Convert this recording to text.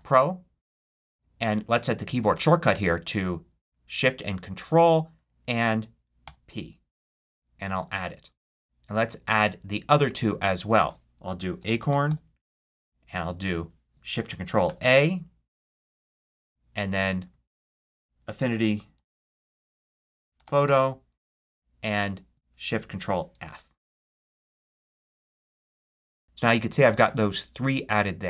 Pro. And let's set the keyboard shortcut here to Shift and Control and P. And I'll add it. And let's add the other two as well. I'll do Acorn and I'll do Shift and Control A and then Affinity Photo and Shift Control F. So now you can see I've got those three added there.